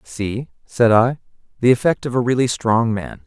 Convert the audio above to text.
"See," said I, "the effect of a really strong man.